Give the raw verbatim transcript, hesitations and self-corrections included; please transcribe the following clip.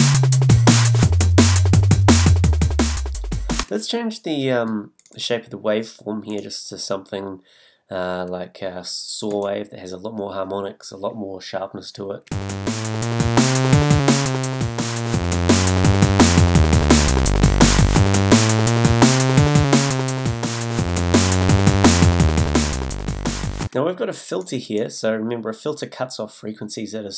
Let's change the um, shape of the waveform here just to something uh, like a saw wave that has a lot more harmonics, a lot more sharpness to it. Now we've got a filter here, so remember a filter cuts off frequencies at a